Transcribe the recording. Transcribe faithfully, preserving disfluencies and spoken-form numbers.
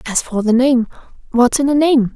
As for the name, what's in a name?